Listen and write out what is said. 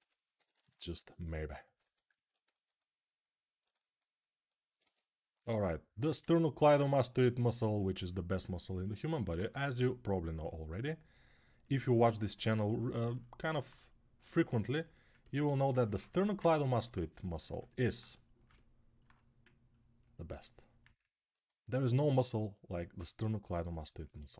Just maybe. Alright, the sternocleidomastoid muscle, which is the best muscle in the human body, as you probably know already. If you watch this channel kind of frequently, you will know that the sternocleidomastoid muscle is the best. There is no muscle like the sternocleidomastoid muscle.